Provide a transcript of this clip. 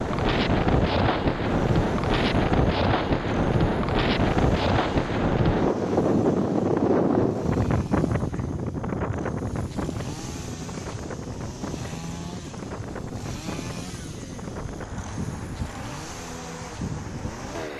(no speech)